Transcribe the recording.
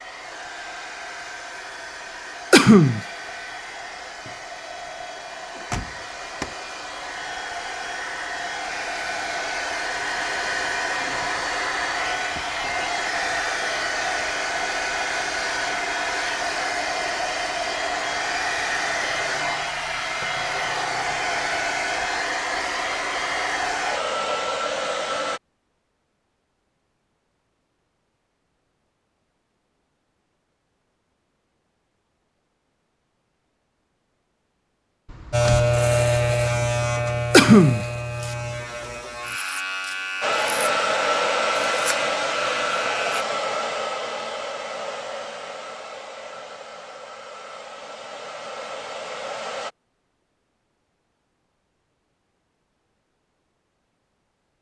(no speech)